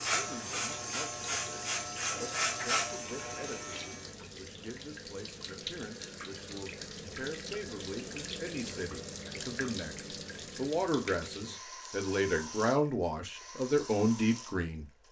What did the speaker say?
Humans are not like dinosaurs, but fossil rich edifices, which give this place an appearance which will compare favorably to any city to the next. The water grasses had laid a ground wash of their own deep green.